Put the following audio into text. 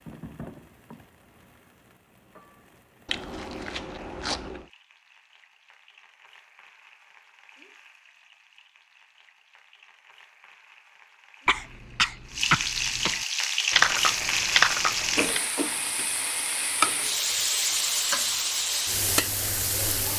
(no speech)